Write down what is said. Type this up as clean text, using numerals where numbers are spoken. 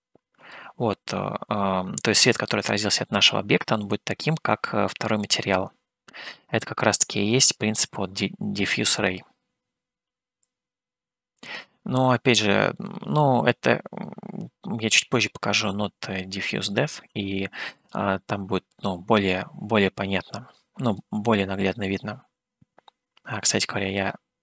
Вот, то есть свет, который отразился от нашего объекта, он будет таким, как второй материал. Это как раз-таки и есть принцип вот diffuse ray. Но опять же, это я чуть позже покажу not diffuse depth, и там будет более понятно, более наглядно видно. Кстати говоря, я